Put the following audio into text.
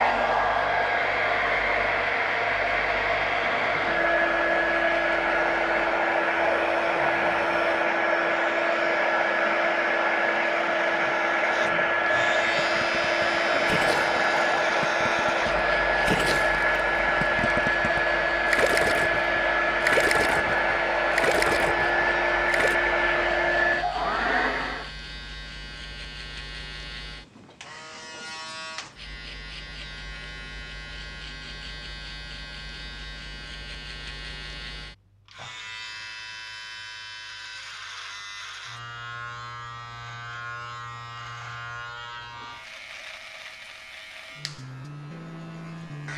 (no speech)